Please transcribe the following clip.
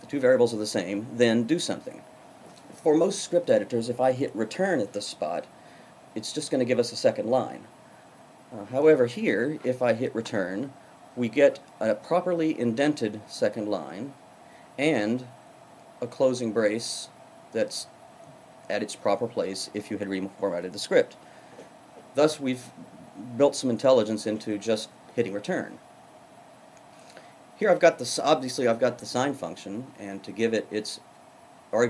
the two variables are the same, then do something. For most script editors, if I hit return at this spot, it's just going to give us a second line. However, here, if I hit return, we get a properly indented second line and a closing brace that's at its proper place if you had reformatted the script. Thus, we've built some intelligence into just hitting return. Here I've got obviously I've got the sign function, and to give it its argument